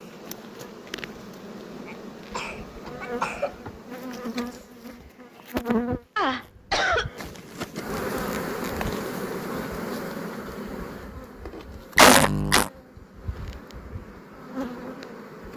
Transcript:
(no speech)